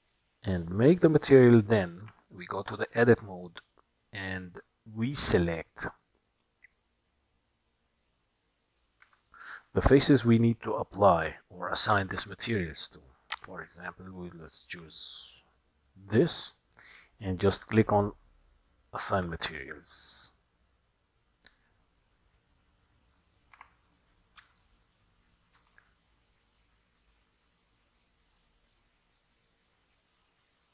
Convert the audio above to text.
and make the material. Then we go to the edit mode and we select the faces we need to apply or assign these materials to. For example, let's choose this and just click on assign materials.